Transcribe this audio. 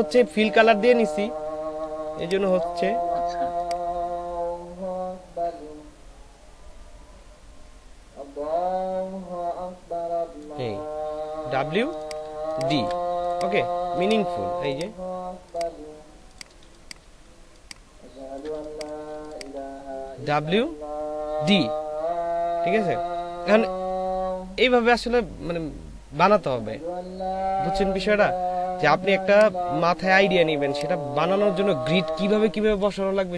হচ্ছে fill colour দিয়ে নিছি, এইজন্য হচ্ছে এই WD ওকে মিনিংফুল। এই যে WD ঠিক আছে, এখন এইভাবে আসলে মানে বানাতে হবে, বুঝছেন বিষয়টা? যে আপনি একটা মাথায় আইডিয়া নেবেন, সেটা বানানোর জন্য গ্রিড কিভাবে বসানো লাগবে